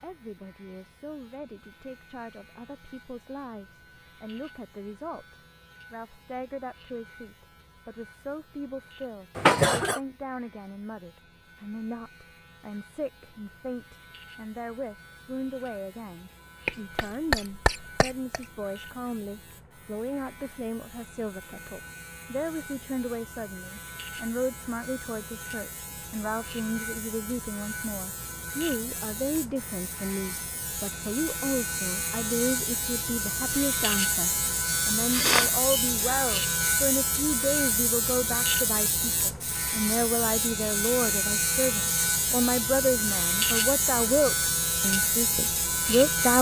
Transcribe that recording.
Everybody is so ready to take charge of other people's lives, and look at the result. Ralph staggered up to his feet, but was so feeble still that he sank down again and muttered, "I may not. I am sick and faint," and therewith swooned away again. "Return then," said Mrs. Boyce calmly, blowing out the flame of her silver kettle. Therewith he turned away suddenly, and rode smartly towards his church, and Ralph dreamed that he was weeping once more. "You are very different from me, but for you also I believe it would be the happiest answer. And then shall all be well, for in a few days we will go back to thy people, and there will I be their lord or thy servant, or my brother's man, or what thou wilt. And wilt thou